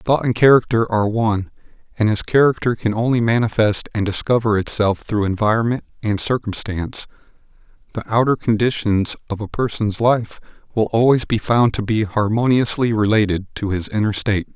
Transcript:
Thought and character are one, and as character can only manifest and discover itself through environment and circumstance, the outer conditions of a person's life will always be found to be harmoniously related to his inner state.